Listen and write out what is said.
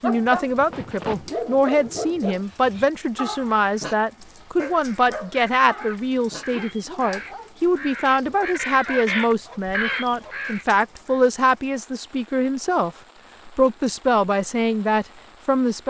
He knew nothing about the cripple, nor had seen him, but ventured to surmise that, could one but get at the real state of his heart, he would be found about as happy as most men, if not, in fact, full as happy as the speaker himself. Broke the spell by saying that, from the